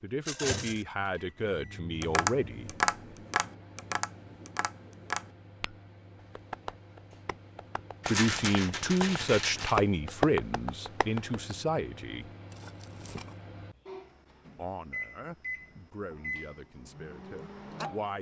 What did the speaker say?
The difficulty had occurred to me already. Producing two such tiny friends into society. Honor, groaned the other conspirator. Why,